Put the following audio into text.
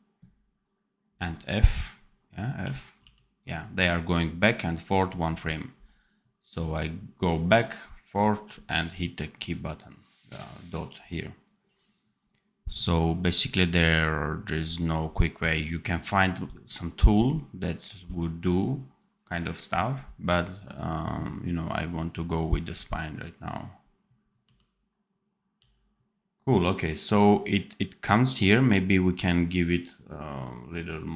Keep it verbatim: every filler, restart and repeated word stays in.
and F, yeah, F, yeah, they are going back and forth one frame. So I go back, forth, and hit the key button, uh, dot here. So basically there, there's no quick way. You can find some tool that would do kind of stuff, but um, you know, I want to go with the spine right now. Cool. Okay, so it it comes here. Maybe we can give it a little